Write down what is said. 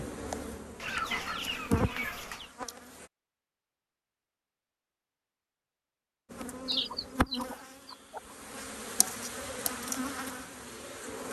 (no speech)